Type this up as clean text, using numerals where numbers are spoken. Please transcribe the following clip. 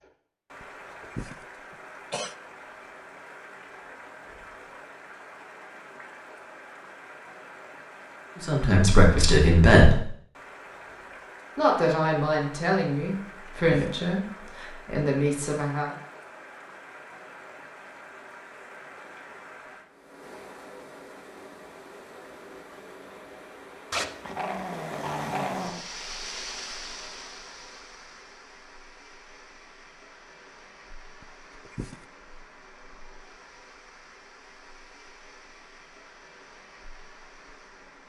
Sometimes breakfasted in bed. Not that I mind telling you. Furniture in the midst of a house.